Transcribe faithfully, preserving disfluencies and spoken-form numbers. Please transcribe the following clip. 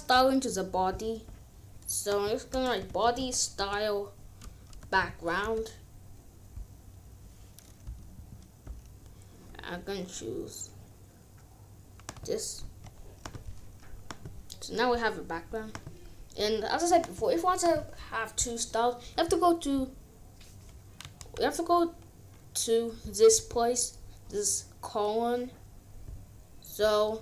style into the body. So I'm just gonna write body style background. I'm gonna choose this. So now we have a background. And as I said before, if you want to have two styles, you have to go to you have to go to this place, this colon. So